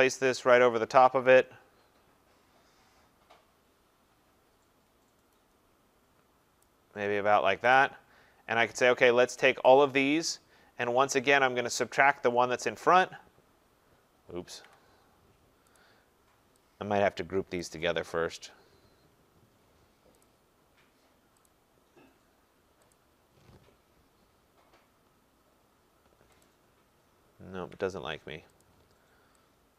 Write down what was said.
Place this right over the top of it. Maybe about like that. And I could say, okay, let's take all of these. And once again, I'm going to subtract the one that's in front. Oops. I might have to group these together first. Nope, it doesn't like me.